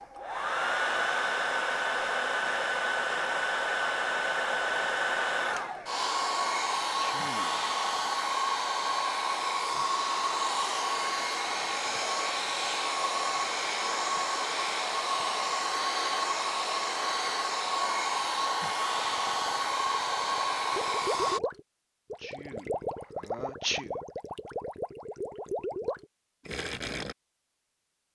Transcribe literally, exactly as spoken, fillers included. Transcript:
Chew.